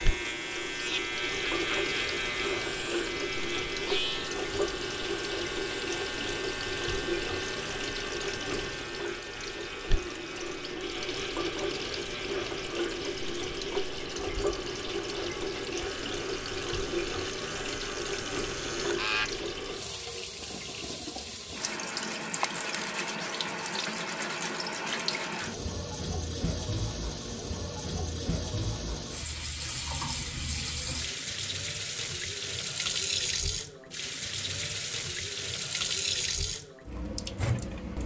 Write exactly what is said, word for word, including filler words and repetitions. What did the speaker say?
(no speech)